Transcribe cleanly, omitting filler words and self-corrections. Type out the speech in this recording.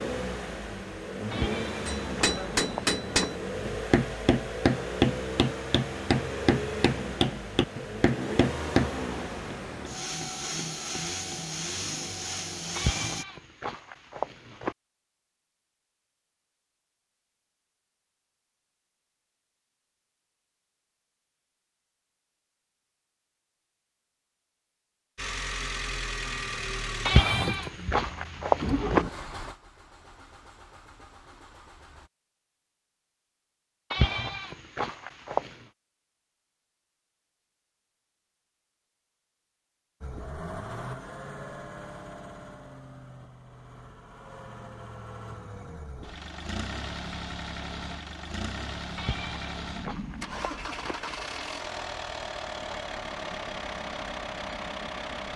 (no speech)